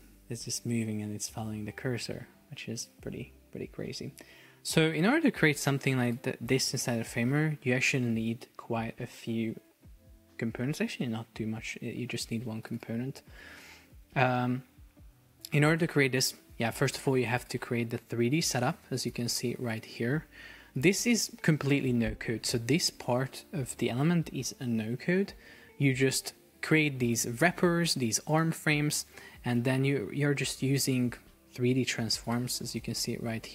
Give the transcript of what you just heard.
is just moving and it's following the cursor, which is pretty crazy. So in order to create something like this inside of Framer, you actually need quite a few components. Actually, not too much. You just need one component. In order to create this, first of all, you have to create the 3D setup, as you can see right here. This is completely no code. So this part of the element is a no code. You just create these wrappers, these arm frames, and then you're just using 3D transforms, as you can see right